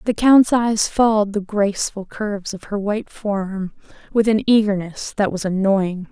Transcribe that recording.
The Count's eyes followed the graceful curves of her white forearm with an eagerness that was annoying.